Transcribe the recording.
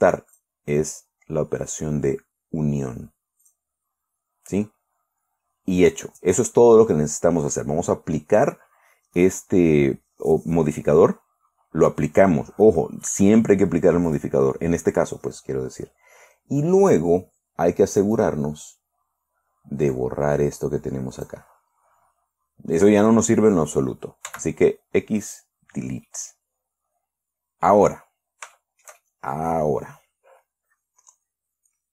conectar es la operación de unión. ¿Sí? Y hecho. Eso es todo lo que necesitamos hacer. Vamos a aplicar este modificador. Lo aplicamos. Ojo, siempre hay que aplicar el modificador. En este caso, pues, quiero decir. Y luego hay que asegurarnos de borrar esto que tenemos acá. Eso ya no nos sirve en lo absoluto. Así que X delete. Ahora.